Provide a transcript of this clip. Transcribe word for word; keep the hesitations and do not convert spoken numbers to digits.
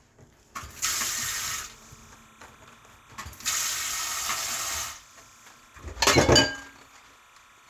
(no speech)